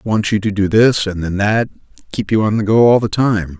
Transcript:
wants you to do this and then that, keep you on the go all the time.